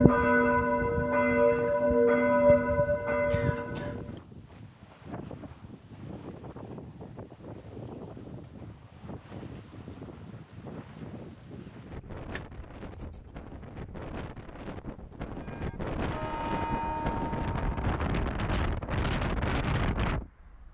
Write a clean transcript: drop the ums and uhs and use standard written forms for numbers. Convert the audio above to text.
(no speech)